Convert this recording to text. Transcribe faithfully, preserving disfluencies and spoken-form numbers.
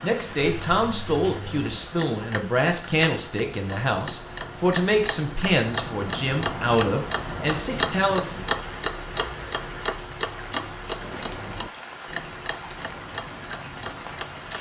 Next day Tom stole a pewter spoon and a brass candlestick in the house for to make some pens for Jim out of, and six tallow